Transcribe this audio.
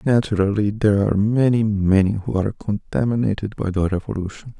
Naturally, there are many who are contaminated by the revolution.